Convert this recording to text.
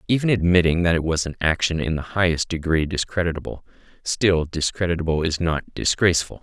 Even admitting that it was an action in the highest degree discreditable, still discreditable is not disgraceful.